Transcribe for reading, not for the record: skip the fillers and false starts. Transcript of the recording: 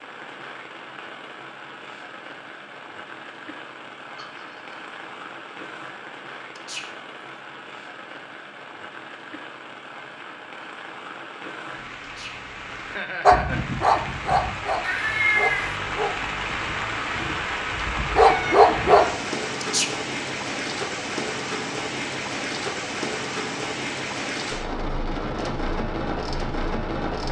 (no speech)